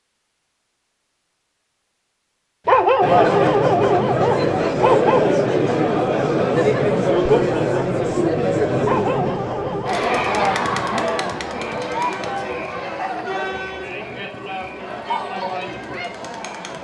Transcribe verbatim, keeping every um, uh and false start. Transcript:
(no speech)